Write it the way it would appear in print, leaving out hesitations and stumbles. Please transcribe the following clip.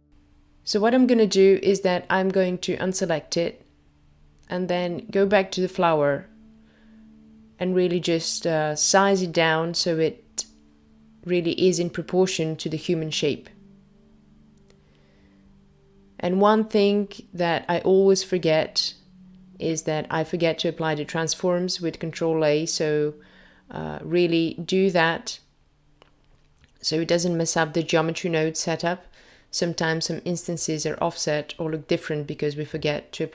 So what I'm going to do is that I'm going to unselect it and then go back to the flower and really just size it down so it really is in proportion to the human shape. And one thing that I always forget is that I forget to apply the transforms with Ctrl-A, so really do that so it doesn't mess up the geometry node setup. Sometimes some instances are offset or look different because we forget to